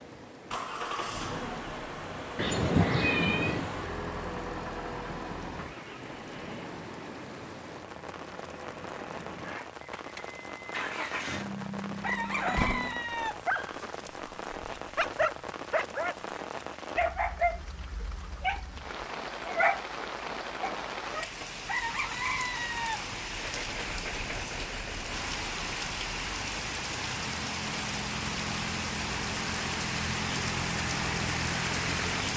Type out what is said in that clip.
(no speech)